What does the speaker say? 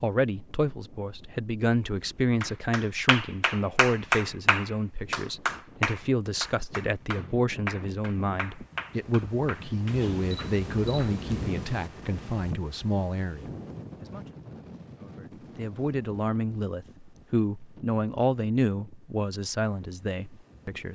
Already Teufelsbürst had begun to experience a kind of shrinking from the horrid faces in his own pictures, and to feel disgusted at the abortions of his own mind. It would work, he knew, if they could only keep the attack confined to a small area. As much as possible, however, they avoided alarming Lilith, who, knowing all they knew, was as silent as they. Pictures.